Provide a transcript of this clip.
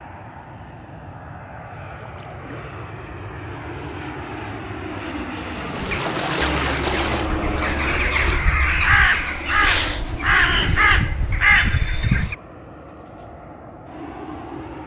(no speech)